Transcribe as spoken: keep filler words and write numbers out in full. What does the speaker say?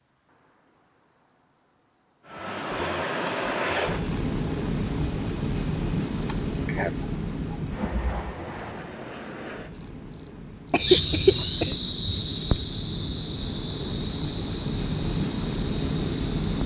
(no speech)